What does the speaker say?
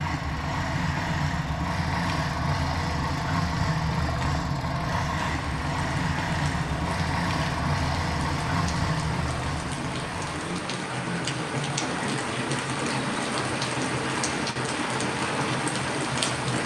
(no speech)